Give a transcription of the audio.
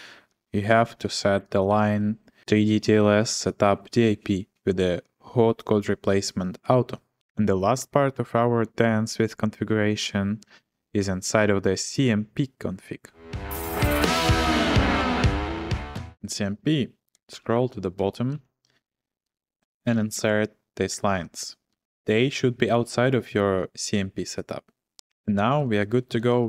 you have to set the line JDTLS setup DIP with the hot code replacement auto. And the last part of our dance with configuration is inside of the CMP config. In CMP, scroll to the bottom and insert these lines. They should be outside of your CMP setup. And now we are good to go